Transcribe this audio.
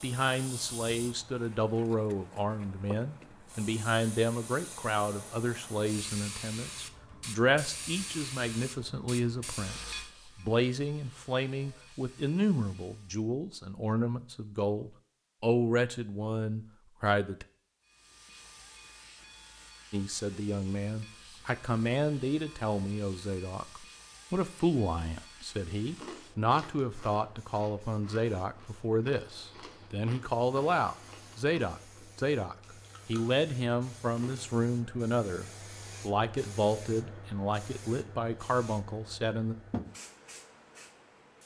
Behind the slaves stood a double row of armed men, and behind them a great crowd of other slaves in attendance, dressed each as magnificently as a prince, blazing and flaming with innumerable jewels and ornaments of gold. "O wretched one," cried said the young man, "I command thee to tell me, O Zadok." "What a fool I am," said he, "not to have thought to call upon Zadok before this." Then he called aloud, "Zadok, Zadok." He led him from this room to another, like it vaulted and like it lit by a carbuncle set in the